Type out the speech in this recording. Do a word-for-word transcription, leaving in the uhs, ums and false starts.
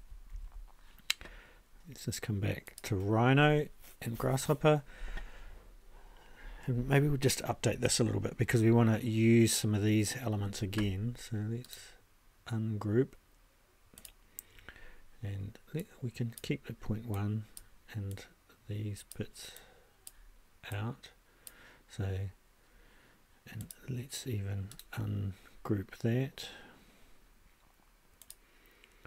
Let's just come back to Rhino and Grasshopper, and maybe we'll just update this a little bit because we want to use some of these elements again. So let's ungroup, and we can keep the point one and these bits out. So, and let's even ungroup that.